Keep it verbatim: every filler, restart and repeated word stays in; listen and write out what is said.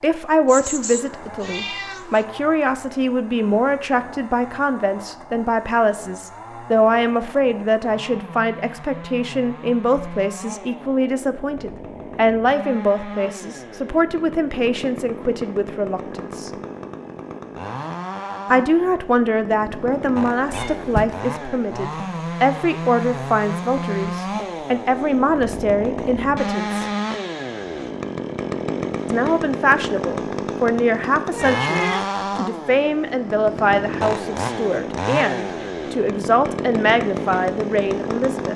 If I were to visit Italy, my curiosity would be more attracted by convents than by palaces, though I am afraid that I should find expectation in both places equally disappointed, and life in both places supported with impatience and quitted with reluctance. I do not wonder that where the monastic life is permitted, every order finds votaries, and every monastery inhabitants. It has now been fashionable, for near half a century, to defame and vilify the House of Stuart, and to exalt and magnify the reign of Elizabeth.